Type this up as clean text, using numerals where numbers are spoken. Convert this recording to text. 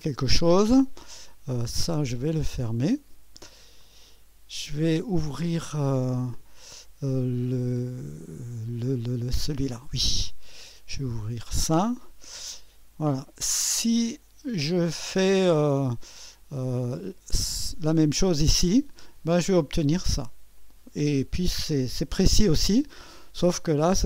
quelque chose. Ça, je vais le fermer. Je vais ouvrir celui-là. Oui, je vais ouvrir ça. Voilà. Si je fais la même chose ici, ben, je vais obtenir ça. Et puis c'est précis aussi, sauf que là,